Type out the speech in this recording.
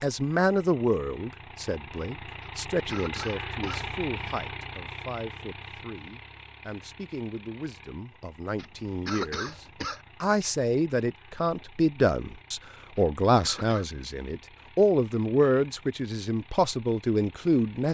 "As man of the world," said Blake, stretching himself to his full height of 5'3", and speaking with the wisdom of 19 years, "I say that it can't be done, or glass houses in it, all of them words which it is impossible to include